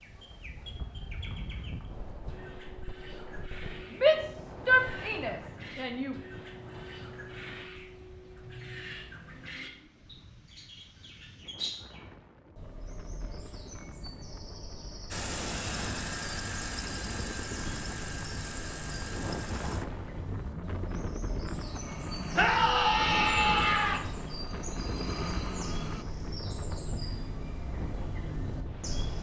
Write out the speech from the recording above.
Mr. Penis, can you...